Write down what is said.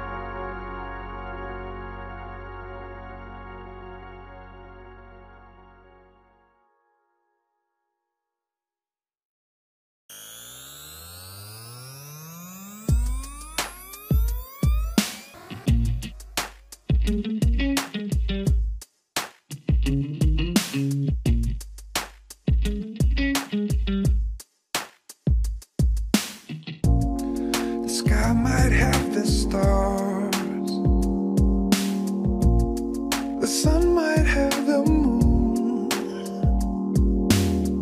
I might have the stars, the sun might have the moon.